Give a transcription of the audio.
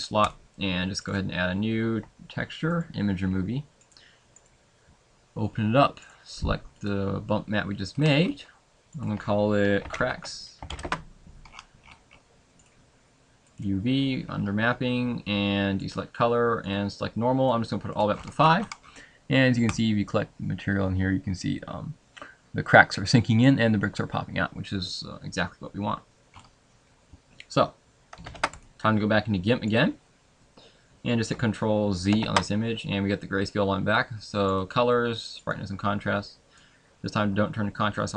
slot and just go ahead and add a new texture, image or movie. Open it up. Select the bump mat we just made. I'm going to call it cracks. UV under mapping, and deselect color and select normal. I'm just going to put it all the way up to 5. And as you can see, if you collect the material in here, you can see the cracks are sinking in and the bricks are popping out, which is exactly what we want. So, time to go back into GIMP again. And just hit Control Z on this image, and we get the grayscale line back. So colors, brightness, and contrast. This time don't turn the contrast